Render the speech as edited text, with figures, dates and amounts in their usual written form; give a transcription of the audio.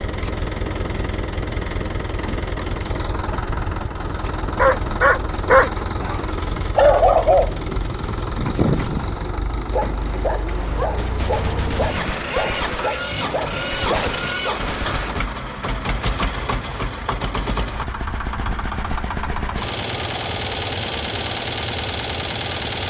(no speech)